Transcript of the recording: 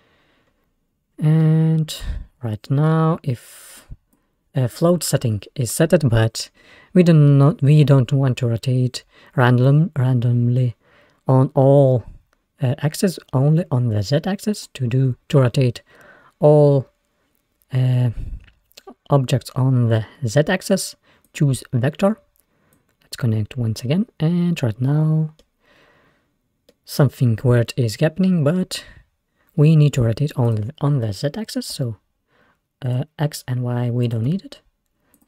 And right now, if a float setting is set, but we don't want to rotate randomly on all axes, only on the z-axis to rotate all objects on the z-axis. Choose vector. Let's connect once again, and right now something weird is happening, but we need to rotate only on the z-axis, so x and y we don't need it.